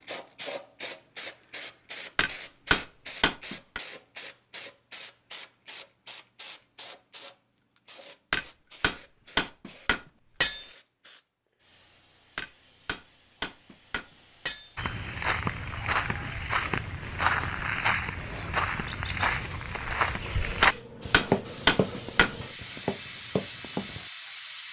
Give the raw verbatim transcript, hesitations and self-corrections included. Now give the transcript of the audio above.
(no speech)